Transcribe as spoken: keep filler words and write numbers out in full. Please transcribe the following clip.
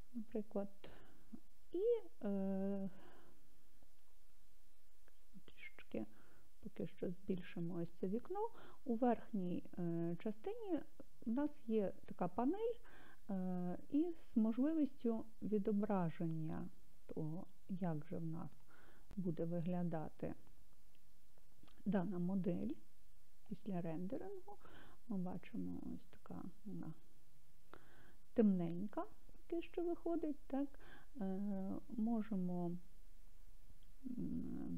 наприклад, і е, трішки поки що збільшимо ось це вікно. У верхній е, частині у нас є така панель е, із можливістю відображення того, як же в нас буде виглядати дана модель після рендерингу. Ми бачимо, ось така вона темненька, поки що виходить. Так? Е, можемо